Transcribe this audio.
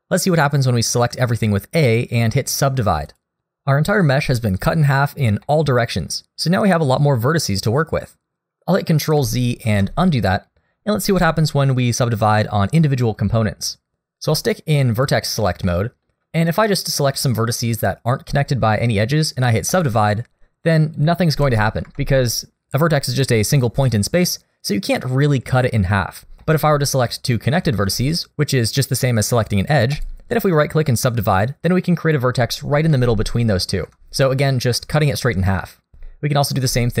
Let's see what happens when we select everything with A and hit subdivide. Our entire mesh has been cut in half in all directions, so now we have a lot more vertices to work with. I'll hit Ctrl-Z and undo that, and let's see what happens when we subdivide on individual components. So I'll stick in vertex select mode, and if I just select some vertices that aren't connected by any edges and I hit subdivide, then nothing's going to happen because a vertex is just a single point in space, so you can't really cut it in half. But if I were to select two connected vertices, which is just the same as selecting an edge, then if we right click and subdivide, then we can create a vertex right in the middle between those two. So again, just cutting it straight in half. We can also do the same thing